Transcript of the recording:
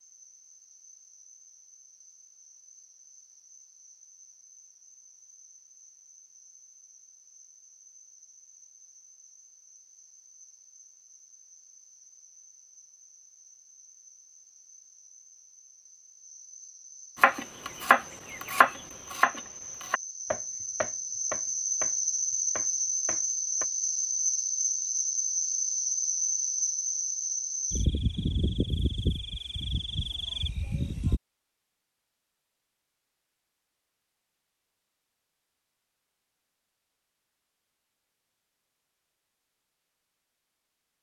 (no speech)